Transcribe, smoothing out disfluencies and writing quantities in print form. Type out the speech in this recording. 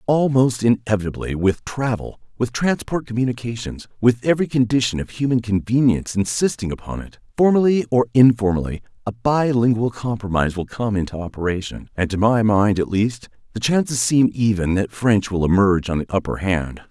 Almost inevitably, with travel, with transport communications, with every condition of human convenience insisting upon it, formally or informally, a bilingual compromise will come into operation, and to my mind at least, the chances seem even that French will emerge on the upper hand.